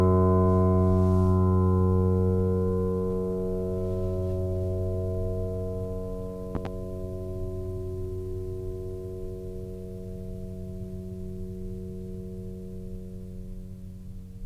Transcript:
(no speech)